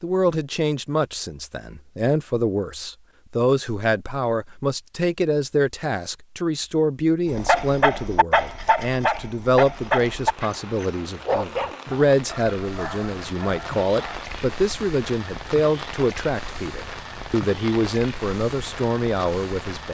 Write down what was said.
The world had changed much since then, and for the worse. Those who had power must take it as their task to restore beauty and splendor to the world, and to develop the gracious possibilities of being. The Reds had a religion, as you might call it, but this religion had failed to attract Peter. He knew that he was in for another stormy hour with his